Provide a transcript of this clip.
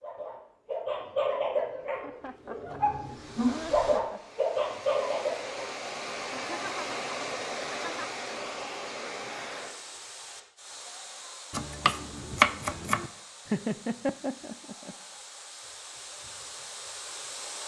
(no speech)